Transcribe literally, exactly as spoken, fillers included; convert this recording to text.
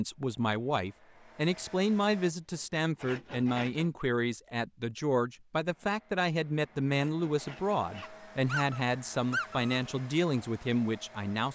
was my wife, and explained my visit to Stamford and my inquiries at the George by the fact that I had met the man Lewis abroad and had had some financial dealings with him which I now